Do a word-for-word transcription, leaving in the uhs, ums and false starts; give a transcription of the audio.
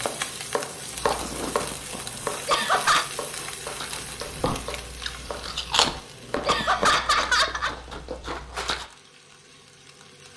(no speech)